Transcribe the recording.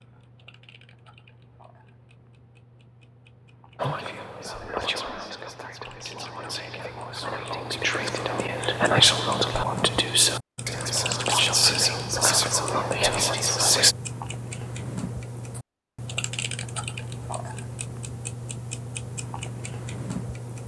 And I shall not want to do so.